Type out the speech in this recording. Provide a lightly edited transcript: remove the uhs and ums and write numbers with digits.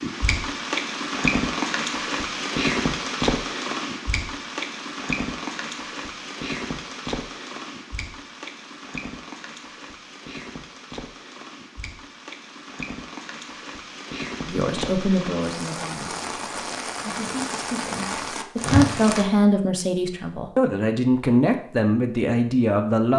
George, open the doors and the can't felt the hand of Mercedes tremble. No, that I didn't connect them with the idea of the love.